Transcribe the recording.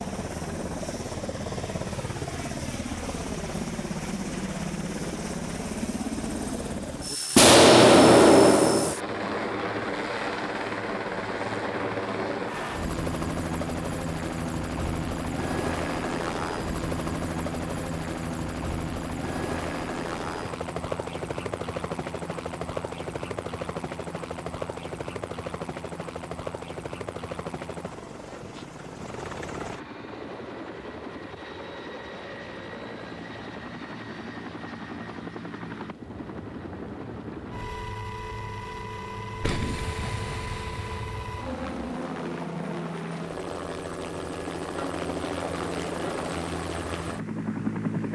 (no speech)